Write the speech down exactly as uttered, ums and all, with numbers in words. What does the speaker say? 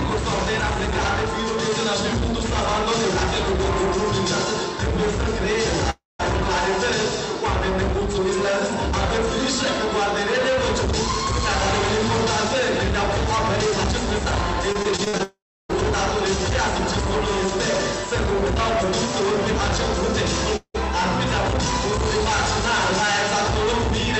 (no speech)